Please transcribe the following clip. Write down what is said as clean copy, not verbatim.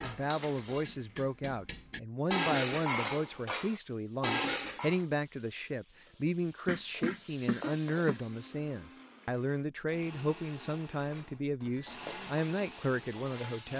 A babble of voices broke out, and one by one the boats were hastily launched, heading back to the ship, leaving Chris shaking and unnerved on the sand. I learned the trade, hoping sometime to be of use. I am night clerk at one of the hotels.